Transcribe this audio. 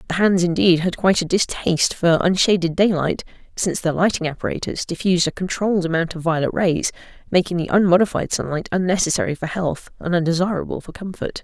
The hands indeed had quite a distaste for unshaded daylight, since the lighting apparatus diffused a controlled amount of violet rays, making the unmodified sunlight unnecessary for health and undesirable for comfort.